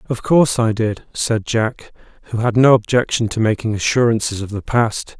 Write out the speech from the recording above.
"Of course I did," said Jack, who had no objection to making assurances of the past.